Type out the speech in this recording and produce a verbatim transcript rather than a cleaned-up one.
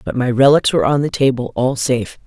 but my relics were on the table, all safe.